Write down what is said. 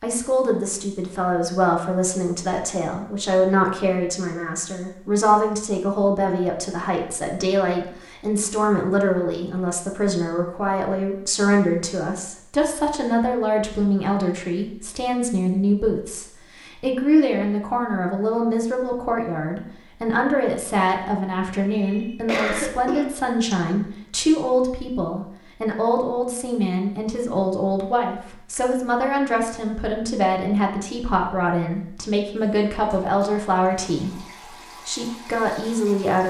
I scolded the stupid fellow as well for listening to that tale, which I would not carry to my master, resolving to take a whole bevy up to the heights at daylight and storm it literally unless the prisoner were quietly surrendered to us. Just such another large blooming elder tree stands near the new booths. It grew there in the corner of a little miserable courtyard, and under it sat of an afternoon, in the most splendid sunshine, 2 old people, an old seaman and his old wife. So his mother undressed him, put him to bed, and had the teapot brought in, to make him a good cup of elderflower tea. She got easily out of